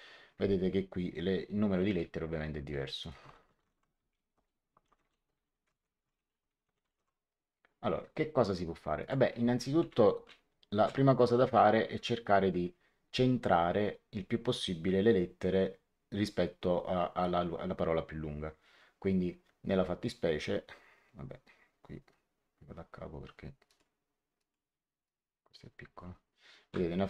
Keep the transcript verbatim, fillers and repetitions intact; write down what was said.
vedete che qui le, il numero di lettere ovviamente è diverso. Allora, che cosa si può fare? Eh beh, innanzitutto la prima cosa da fare è cercare di centrare il più possibile le lettere rispetto a, alla, alla parola più lunga. Quindi nella fattispecie, vabbè, qui vado a capo perché questo è piccolo. Vedete, nella